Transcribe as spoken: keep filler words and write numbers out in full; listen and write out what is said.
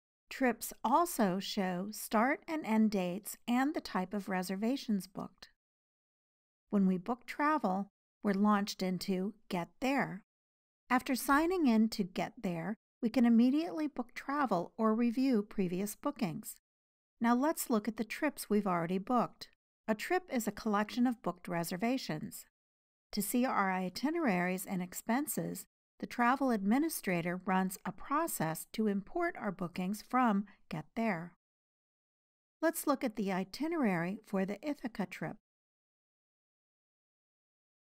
Trips also show start and end dates and the type of reservations booked. When we book travel, we're launched into Get There. After signing in to Get There, we can immediately book travel or review previous bookings. Now let's look at the trips we've already booked. A trip is a collection of booked reservations. To see our itineraries and expenses, the travel administrator runs a process to import our bookings from Get There. Let's look at the itinerary for the Ithaca trip.